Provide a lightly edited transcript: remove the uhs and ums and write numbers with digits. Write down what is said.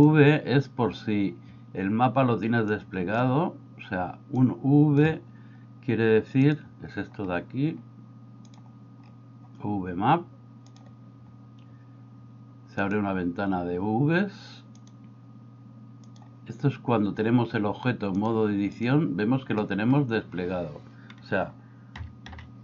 V es por si el mapa lo tienes desplegado, o sea, un V quiere decir, es esto de aquí, VMap, se abre una ventana de Vs. Esto es cuando tenemos el objeto en modo de edición, vemos que lo tenemos desplegado, o sea,